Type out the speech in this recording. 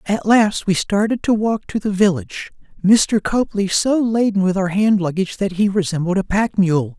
At last we started to walk to the village, Mr. Copley so laden with our hand luggage that he resembled a pack mule.